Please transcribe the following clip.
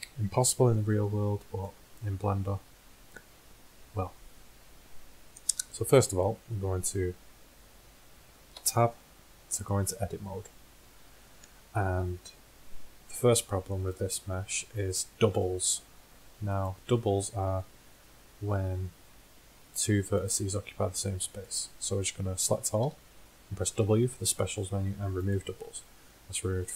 Impossible in the real world, but in Blender, well. So first of all, I'm going to tab to go into edit mode. And the first problem with this mesh is doubles. Now, doubles are when two vertices occupy the same space. So we're just going to select all and press W for the specials menu and remove doubles. That's removed